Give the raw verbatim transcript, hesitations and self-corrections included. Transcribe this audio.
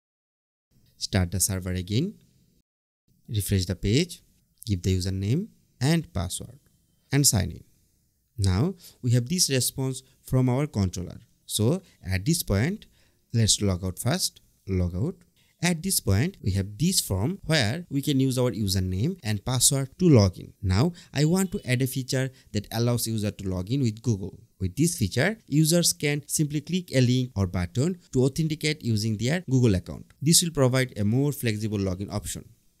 Start the server again. Refresh the page. Give the username and password and sign in. Now we have this response from our controller. So at this point, let's log out first. Log out. At this point, we have this form where we can use our username and password to log in. Now, I want to add a feature that allows user to log in with Google. With this feature, users can simply click a link or button to authenticate using their Google account. This will provide a more flexible login option.